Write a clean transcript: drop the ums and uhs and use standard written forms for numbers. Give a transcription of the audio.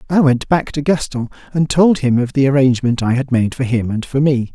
I went back to Gaston and told him of the arrangement I had made for him and for me.